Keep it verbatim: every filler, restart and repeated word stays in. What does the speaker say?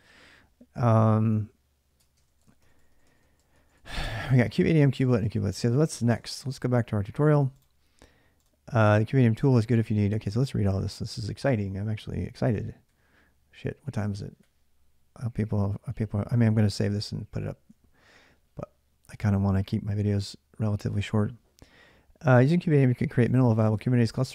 Um, we got QADM, kubelet, and kubelet. So what's next? Let's go back to our tutorial. Uh, the QADM tool is good if you need. Okay, so let's read all this. This is exciting. I'm actually excited. Shit, what time is it? Uh, people, uh, people. I mean, I'm going to save this and put it up, but I kind of want to keep my videos relatively short. Uh, using QADM, you can create minimal viable Kubernetes clusters.